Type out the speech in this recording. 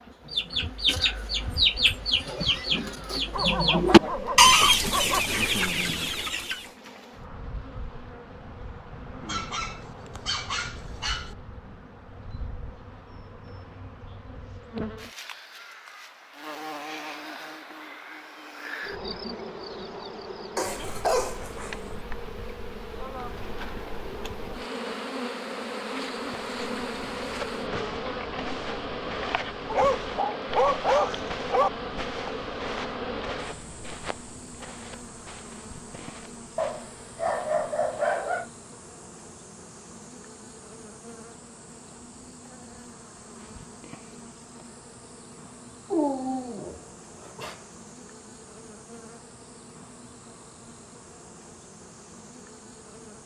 (no speech)